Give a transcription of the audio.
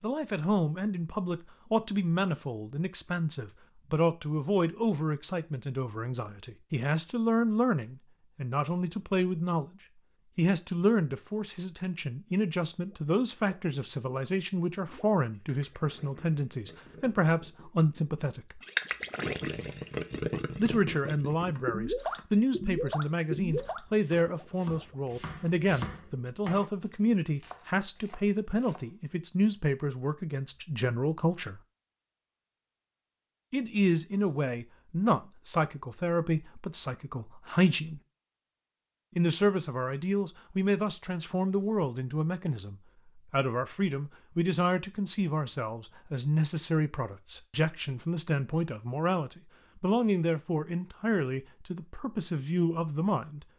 The life at home and in public ought to be manifold and expansive, but ought to avoid over excitement and over anxiety. He has to learn learning, and not only to play with knowledge. He has to learn to force his attention in adjustment to those factors of civilization which are foreign to his personal tendencies, and perhaps unsympathetic. Literature and the libraries, the newspapers and the magazines play there a foremost role, and again, the mental health of the community has to pay the penalty if its newspapers work against general culture. It is, in a way, not psychical therapy, but psychical hygiene. In the service of our ideals, we may thus transform the world into a mechanism. Out of our freedom, we desire to conceive ourselves as necessary products, ejection from the standpoint of morality, belonging therefore entirely to the purposive view of the mind,